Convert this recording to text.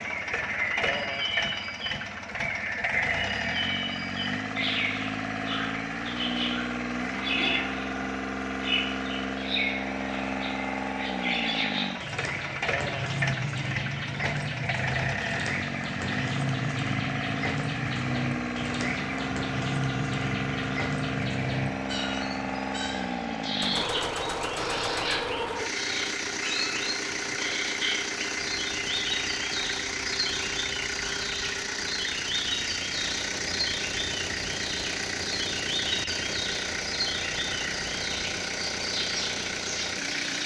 (no speech)